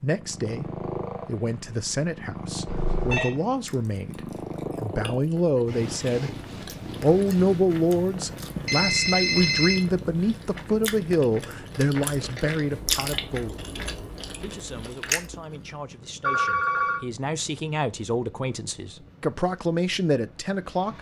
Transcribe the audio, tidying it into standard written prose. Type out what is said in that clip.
Next day, they went to the Senate House, where the laws were made, and bowing low, they said, "O noble lords, last night we dreamed that beneath the foot of a hill there lies buried a pot of gold." Peterson was at one time in charge of this station. He is now seeking out his old acquaintances. A proclamation that at 10 o'clock